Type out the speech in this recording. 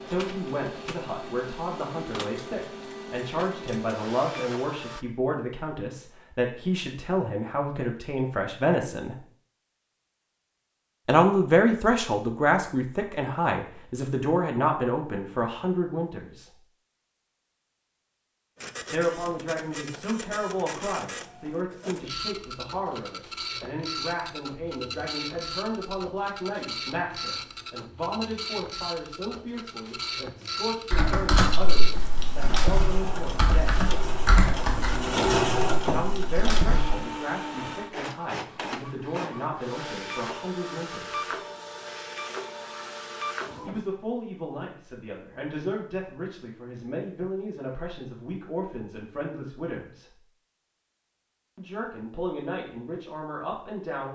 So he went to the hut where Tod the hunter lay sick, and charged him by the love and worship he bore to the countess that he should tell him how he could obtain fresh venison. And on the very threshold the grass grew thick and high, as if the door had not been opened for 100 winters. Thereupon the dragon gave so terrible a cry, the earth seemed to shake with the horror of it, and in its wrath and pain the dragon's head turned upon the Black Knight, its master, and vomited forth fire so fiercely that it scorched and burned him utterly, that he fell from his horse dead. And on the very threshold the grass grew thick and high, as if the door had not been opened for 100 winters. He was the full evil knight, said the other, and deserved death richly for his many villainies and oppressions of weak orphans and friendless widows. Jurgen, pulling a knight in rich armour up and down